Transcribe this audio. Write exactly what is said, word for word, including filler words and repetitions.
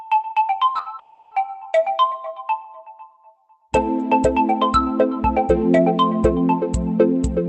(no speech)